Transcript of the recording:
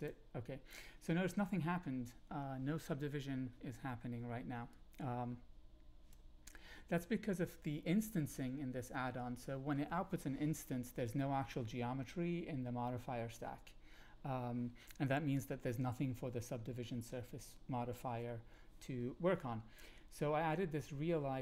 Okay, so notice nothing happened. No subdivision is happening right now. That's because of the instancing in this add-on. So when it outputs an instance, there's no actual geometry in the modifier stack. And that means that there's nothing for the subdivision surface modifier to work on. So I added this realize